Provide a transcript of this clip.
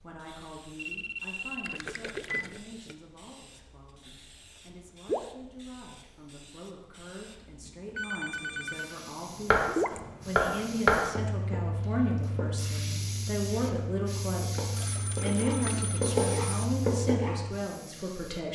What I call beauty, I find in such combinations of all its qualities, and is largely derived from the flow of curved and straight lines which is over all fields. When the Indians of Central California were first seen, they wore but little clothing, and knew how to construct homes and cities dwellings for protection.